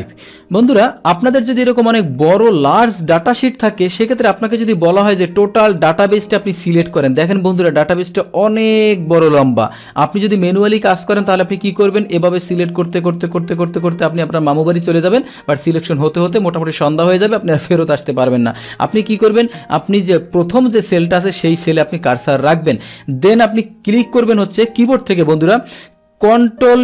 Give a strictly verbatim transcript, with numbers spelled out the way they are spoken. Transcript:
বন্ধুরা আপনাদের যদি এরকম অনেক বড় লার্জ ডাটা শিট থাকে সেক্ষেত্রে আপনাকে যদি বলা হয় যে টোটাল ডাটাবেসটা আপনি সিলেক্ট করেন, দেখেন বন্ধুরা ডাটাবেসটা অনেক বড় লম্বা। আপনি যদি ম্যানুয়ালি কাজ করেন তাহলে আপনি কি করবেন, এভাবে সিলেক্ট করতে করতে করতে করতে করতে আপনি আপনার মামু বাড়ি চলে যাবেন, বাট সিলেকশন হতে হতে মোটামুটি সন্ধ্যা হয়ে যাবে, আপনি আর ফেরত আসতে পারবেন না। আপনি কি করবেন, আপনি যে প্রথম যে সেলটা আছে সেই সেলে আপনি কার্সার রাখবেন, দেন আপনি ক্লিক করবেন হচ্ছে কিবোর্ড থেকে বন্ধুরা কন্ট্রোল